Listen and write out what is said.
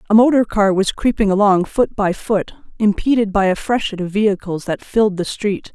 A motor car was creeping along foot by foot, impeded by a freshet of vehicles that filled the street.